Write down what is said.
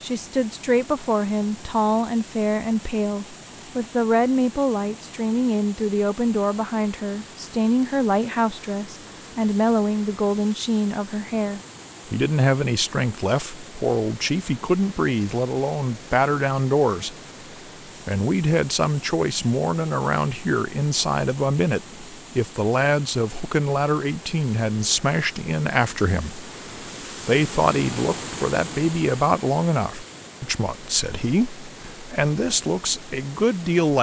She stood straight before him, tall and fair and pale, with the red maple light streaming in through the open door behind her, staining her light house dress and mellowing the golden sheen of her hair. He didn't have any strength left. Poor old chief, he couldn't breathe, let alone batter down doors. And we'd had some choice mornin' around here inside of a minute, if the lads of Hook and Ladder 18 hadn't smashed in after him. They thought he'd looked for that baby about long enough. "Schmut," said he, "and this looks a good deal like